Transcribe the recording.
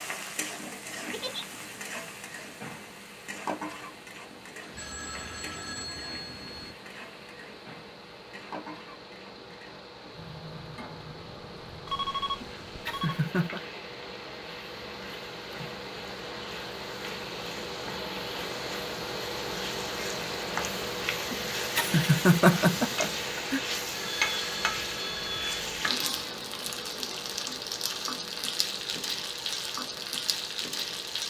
(no speech)